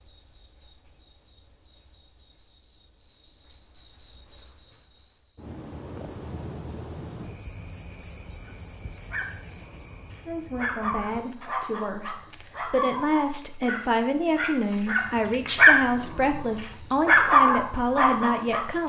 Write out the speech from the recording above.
Things went from bad to worse, but at last, at 5 in the afternoon, I reached the house breathless, only to find that Paula had not yet come.